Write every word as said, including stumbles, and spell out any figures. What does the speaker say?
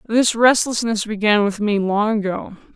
This restlessness began with me long ago.